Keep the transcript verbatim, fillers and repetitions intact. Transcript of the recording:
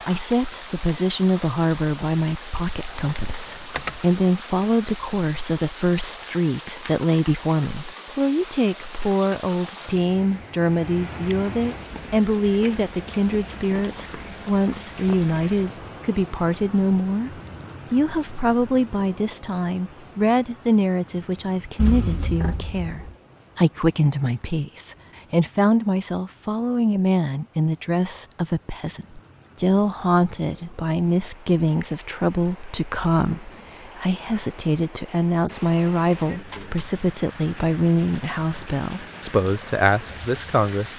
I set the position of the harbor by my pocket compass, and then followed the course of the first street that lay before me. Will you take poor old Dame Dermody's view of it, and believe that the kindred spirits, once reunited, could be parted no more? You have probably by this time read the narrative which I have committed to your care. I quickened my pace, and found myself following a man in the dress of a peasant. Still haunted by misgivings of trouble to come, I hesitated to announce my arrival precipitately by ringing the house bell. Disposed to ask this Congress